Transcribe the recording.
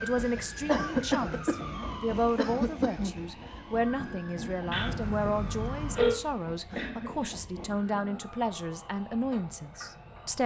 It was an extremely charming sphere, the abode of all the virtues, where nothing is realized, and where all joys and sorrows are cautiously toned down into pleasures and annoyances.